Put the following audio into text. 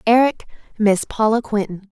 Eric, Miss Paula Quinton.